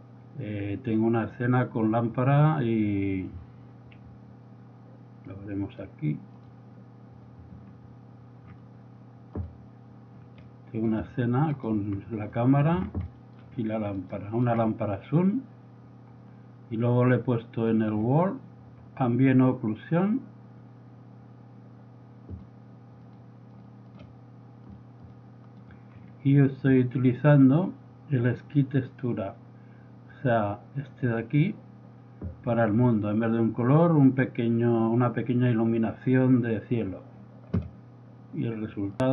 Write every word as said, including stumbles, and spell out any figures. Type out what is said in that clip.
Eh, tengo una escena con lámpara y lo veremos aquí. Tengo una escena con la cámara y la lámpara, una lámpara zoom, y luego le he puesto en el World Ambient Occlusion, y estoy utilizando el Ski Textura, o sea, este de aquí, para el mundo, en vez de un color, un pequeño, una pequeña iluminación de cielo, y el resultado